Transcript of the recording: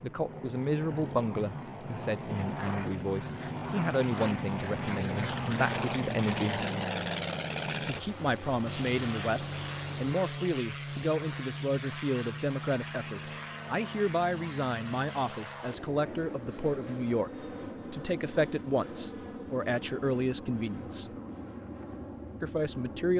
Lecoq was a miserable bungler, he said in an angry voice. He had only one thing to recommend him, and that was his energy. To keep my promise made in the West, and more freely to go into this larger field of democratic effort, I hereby resign my office as Collector of the Port of New York, to take effect at once, or at your earliest convenience. Sacrifice material